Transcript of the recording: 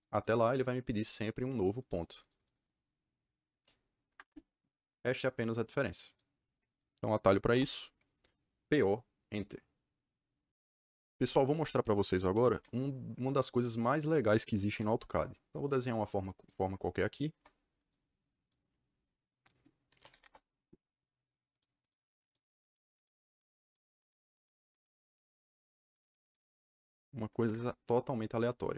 Até lá, ele vai me pedir sempre um novo ponto. Esta é apenas a diferença. Então, atalho para isso, PO, Enter. Pessoal, vou mostrar para vocês agora uma das coisas mais legais que existem no AutoCAD. Então, vou desenhar uma forma qualquer aqui. Uma coisa totalmente aleatória.